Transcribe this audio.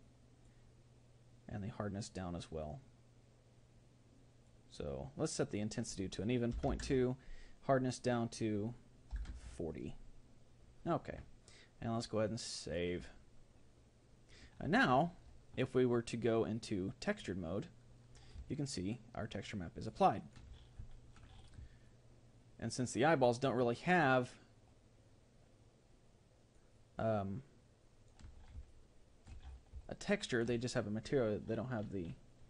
and the hardness down as well. So let's set the intensity to an even 0.2, hardness down to 40. Okay, and let's go ahead and save. And now, if we were to go into textured mode, you can see our texture map is applied. And since the eyeballs don't really have a texture, they just have a material, they don't have the